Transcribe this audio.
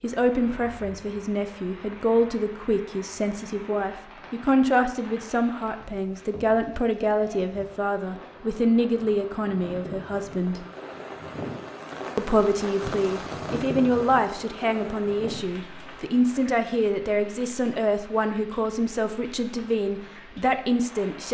His open preference for his nephew had galled to the quick his sensitive wife, who contrasted with some heart pangs the gallant prodigality of her father with the niggardly economy of her husband. For poverty you plead, if even your life should hang upon the issue. The instant I hear that there exists on earth one who calls himself Richard Devine, that instant